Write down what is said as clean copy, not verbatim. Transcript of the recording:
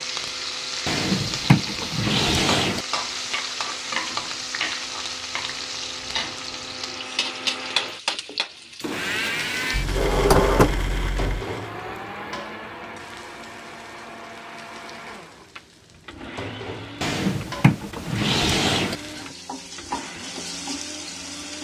(no speech)